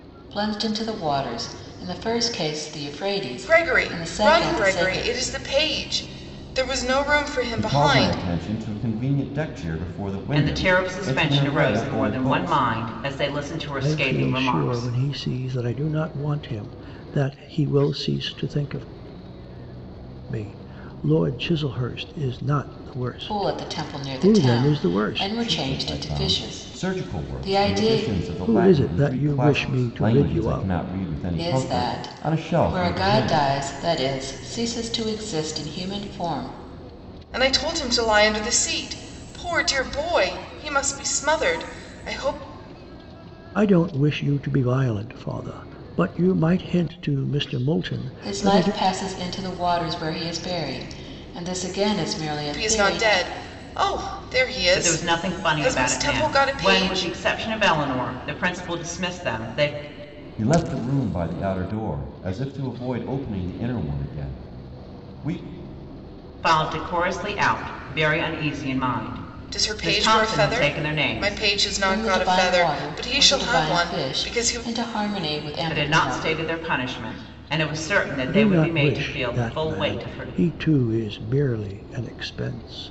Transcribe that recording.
plunged into the waters. In the first case, the Euphrates. Gregory, in the second, run, Gregory, it is the page. There was no room for him behind. Called my attention to a convenient deck chair before the window. And the terror of suspension arose in more than one mind as they listened to her scathing remarks. I feel sure when he sees that I do not want him, that he will cease to think of me. Lord Chislehurst is not the worst. Pool at the temple near the town. Who then is the worst? And were changed into fishes. Surgical work. The idea. Who is it that you wish me to rid you of? Is that on a shelf where a god dies, that is, ceases to exist in human form. And I told him to lie under the seat. Poor dear boy, he must be smothered. I hope. I don't wish you to be violent, Father. But you might hint to Mr. Moulton. His life passes into the waters where he is buried, and this again is merely a theory. He is not dead. Oh, there he is. But there was nothing funny about it now. When, with the exception of Eleanor, the principal dismissed them, He left the room by the outer door, as if to avoid opening the inner one again. We followed decorously out, very uneasy in mind. Does her page wear a feather? My page has not got a feather, but he shall have one, because he into harmony with but had not stated their punishment, and it was certain that they would be made to feel the full weight of her. He too is merely an expense.